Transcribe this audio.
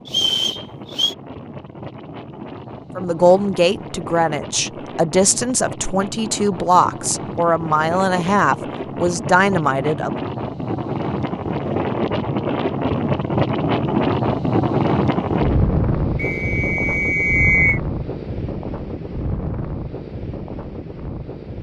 From the Golden Gate to Greenwich, a distance of 22 blocks, or 1.5 miles, was dynamited up.